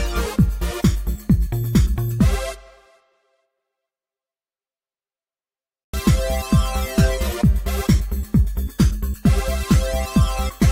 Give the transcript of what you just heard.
(no speech)